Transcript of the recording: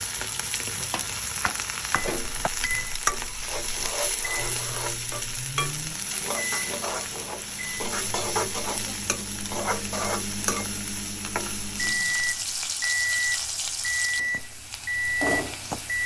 (no speech)